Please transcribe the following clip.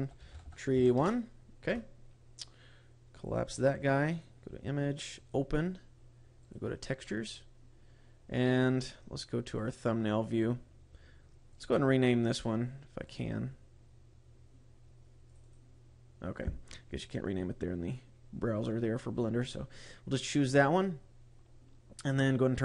tree 1. Okay. Collapse that guy. Go to image, open. Go to textures. And let's go to our thumbnail view. Let's go ahead and rename this one if I can. Okay. I guess you can't rename it there in the browser there for Blender, so we'll just choose that one. And then go ahead and turn